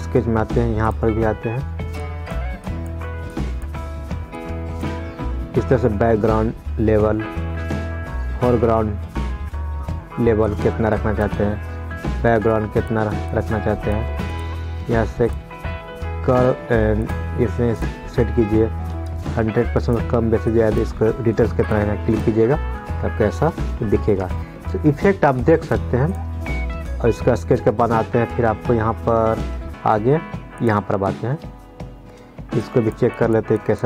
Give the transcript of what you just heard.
Sketch में आते हैं, यहाँ पर भी आते हैं। इस तरह से बैकग्राउंड लेवल, फोरग्राउंड लेवल कितना रखना चाहते हैं, बैकग्राउंड कितना रखना चाहते हैं, यहाँ से कर्व इसमें सेट कीजिए। 100% कम बेसे जाए तो इसको डिटेल्स कितना है क्लिक कीजिएगा तब कैसा दिखेगा। तो इफेक्ट आप देख सकते हैं और इसका स्केच का बनाते हैं। फिर आपको यहाँ पर आगे यहाँ पर आते हैं, इसको भी चेक कर लेते हैं कैसा